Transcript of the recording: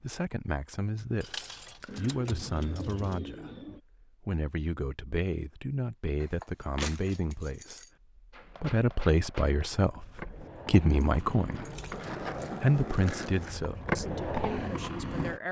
The second maxim is this: you are the son of a Raja. Whenever you go to bathe, do not bathe at the common bathing place, but at a place by yourself. Give me my coin. And the prince did so. To pincushions for their